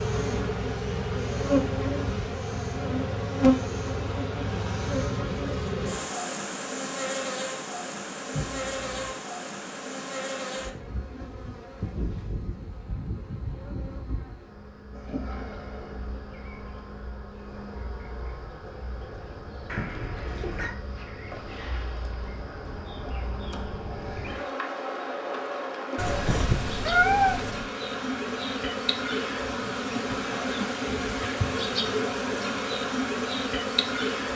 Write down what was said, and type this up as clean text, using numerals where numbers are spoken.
(no speech)